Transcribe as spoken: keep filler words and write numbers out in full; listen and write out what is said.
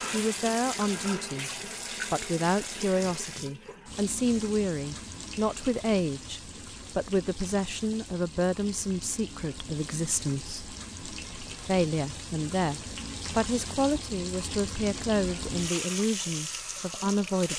He was there on duty, but without curiosity, and seemed weary, not with age, but with the possession of a burdensome secret of existence. Failure and death, but his quality was to appear clothed in the illusion of unavoidable